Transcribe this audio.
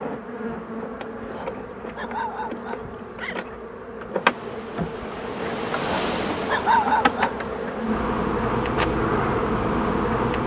(no speech)